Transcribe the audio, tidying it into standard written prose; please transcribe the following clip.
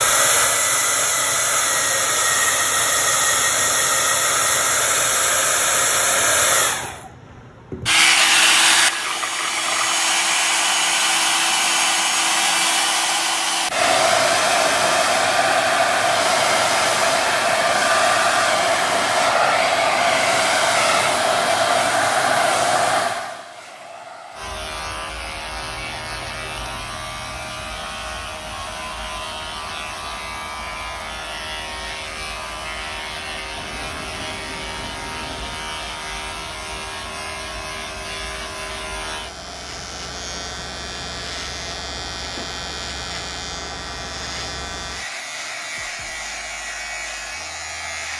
(no speech)